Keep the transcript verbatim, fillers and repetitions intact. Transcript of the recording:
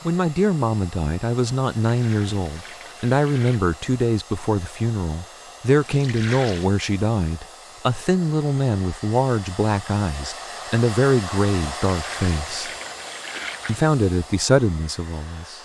When my dear mama died, I was not nine years old, and I remember two days before the funeral, there came to Knoll where she died, a thin little man with large black eyes and a very grave, dark face. Confounded at the suddenness of all this,